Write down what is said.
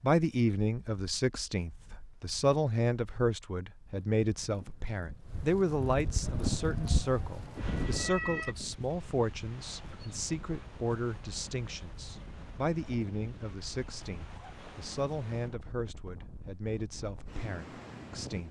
By the evening of the 16th, the subtle hand of Hurstwood had made itself apparent. They were the lights of a certain circle, the circle of small fortunes and secret order distinctions. By the evening of the 16th, the subtle hand of Hurstwood had made itself apparent. 16th.